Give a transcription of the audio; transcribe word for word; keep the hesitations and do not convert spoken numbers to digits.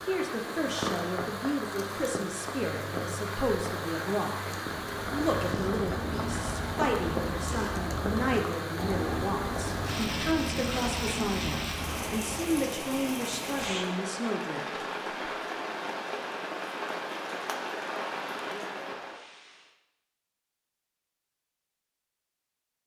Here's the first show of the beautiful Christmas spirit that is supposed to be abroad. Look at the little beasts fighting over something neither of them really wants. He pounced across the sidewalk, and soon the twain were struggling in the snowdrift.